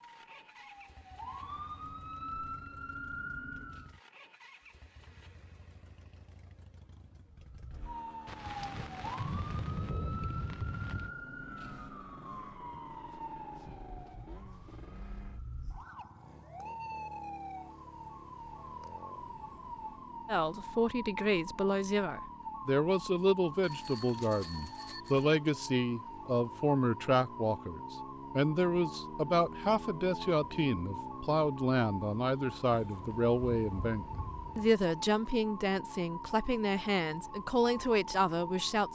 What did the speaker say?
held 40 degrees below zero. There was a little vegetable garden, the legacy of former track walkers, and there was about half a desyatin of plowed land on either side of the railway embankment. Thither, jumping, dancing, clapping their hands, and calling to each other with shouts